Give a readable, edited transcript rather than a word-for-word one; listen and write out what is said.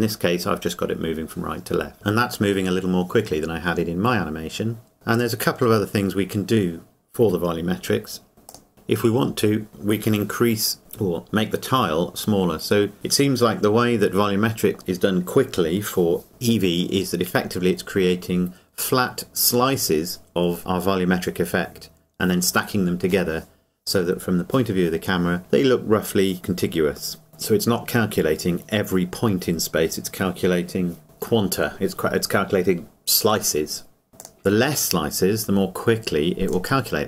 In this case, I've just got it moving from right to left, and that's moving a little more quickly than I had it in my animation. And there's a couple of other things we can do for the volumetrics. If we want to, we can increase or make the tile smaller. So it seems like the way that volumetric is done quickly for Eevee is that effectively it's creating flat slices of our volumetric effect and then stacking them together so that from the point of view of the camera they look roughly contiguous. So it's not calculating every point in space, it's calculating quanta, it's calculating slices. The less slices, the more quickly it will calculate